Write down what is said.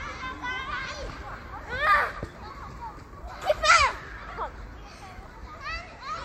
(no speech)